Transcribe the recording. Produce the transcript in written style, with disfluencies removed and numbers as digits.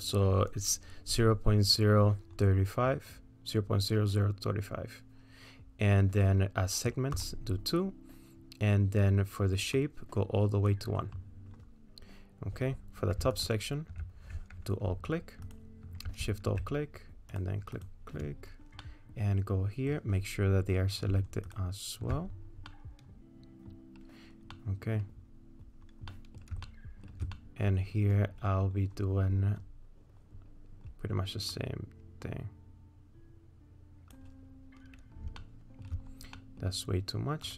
So it's 0.0035, and then as segments do 2, and then for the shape go all the way to 1. Okay, for the top section, do alt click, shift alt click, and then click, and go here. Make sure that they are selected as well. Okay, and here I'll be doing pretty much the same thing. That's way too much,